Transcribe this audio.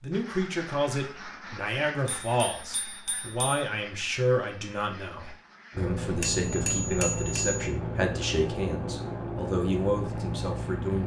The new creature calls it Niagara Falls. Why, I am sure I do not know. Whom, for the sake of keeping up the deception, had to shake hands, although he loathed himself for doing